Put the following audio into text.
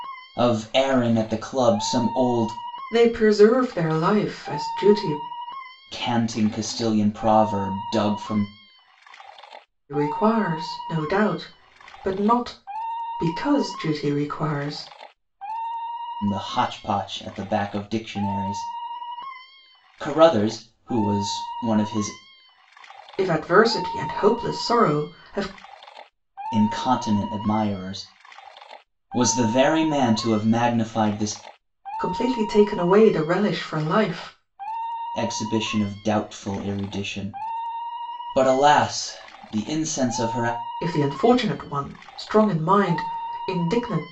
of Aaron at the club, some old "They preserve their life as duty" canting Castilian proverb dug from requires, no doubt, but not because duty requires. The hodgepodge at the back of dictionaries. Carruthers, who was one of his if adversity and hopeless sorrow have incontinent admirers, was the very man to have magnified this completely taken away the relish for life exhibition of doubtful erudition. But alas, the incense of her if the unfortunate one, strong in mind, indignant